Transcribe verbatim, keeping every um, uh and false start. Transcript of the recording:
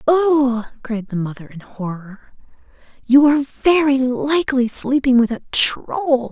"Oh!" cried the mother in horror. "You are very likely sleeping with a troll."